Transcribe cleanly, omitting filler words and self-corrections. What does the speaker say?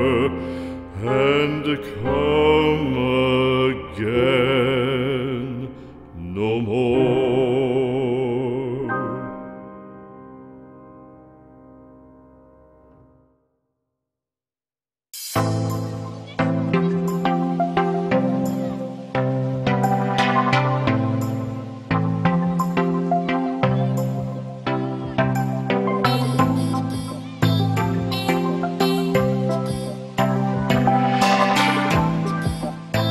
and come again no more.